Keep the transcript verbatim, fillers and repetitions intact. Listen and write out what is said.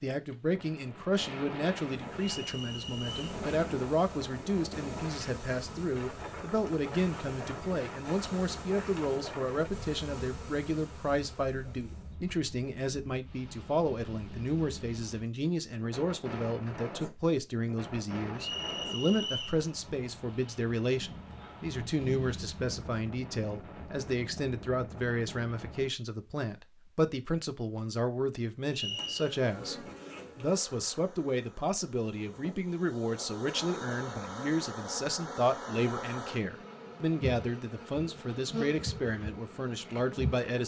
The act of breaking and crushing would naturally decrease the tremendous momentum, but after the rock was reduced and the pieces had passed through, the belt would again come into play, and once more speed up the rolls for a repetition of their regular prize-fighter duty. Interesting as it might be to follow at length the numerous phases of ingenious and resourceful development that took place during those busy years, the limit of present space forbids their relation. These are too numerous to specify in detail, as they extended throughout the various ramifications of the plant, but the principal ones are worthy of mention, such as: thus was swept away the possibility of reaping the rewards so richly earned by years of incessant thought, labor, and care. It has been gathered that the funds for this great experiment were furnished largely by Edison.